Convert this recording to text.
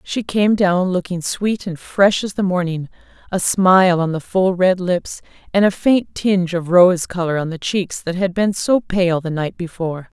She came down looking sweet and fresh as the morning, a smile on the full red lips, and a faint tinge of rose color on the cheeks that had been so pale the night before.